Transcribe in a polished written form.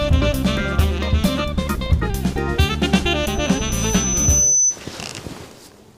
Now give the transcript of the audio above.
(no speech)